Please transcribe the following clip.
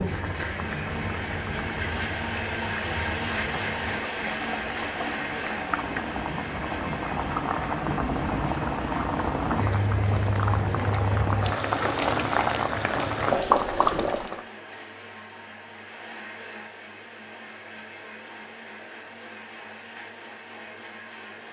(no speech)